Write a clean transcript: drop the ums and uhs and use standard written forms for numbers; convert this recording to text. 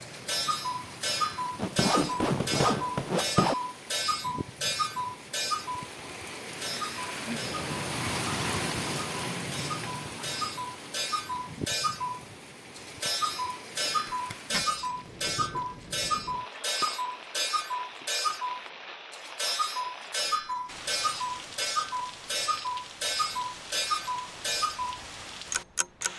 (no speech)